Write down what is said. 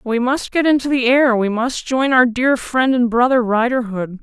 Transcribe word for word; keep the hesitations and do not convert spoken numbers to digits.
We must get into the air. We must join our dear friend and brother Riderhood.